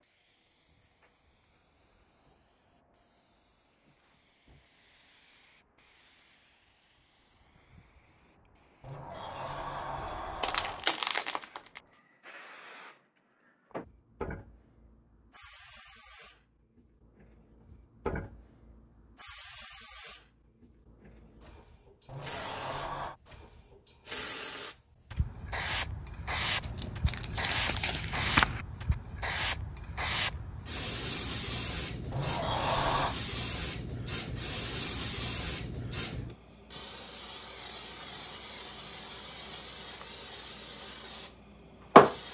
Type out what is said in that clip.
(no speech)